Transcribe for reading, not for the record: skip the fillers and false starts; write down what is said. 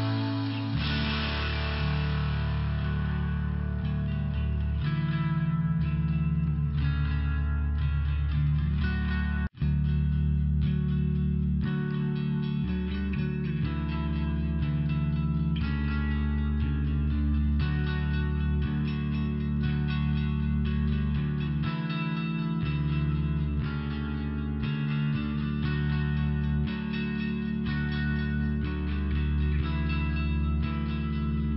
(no speech)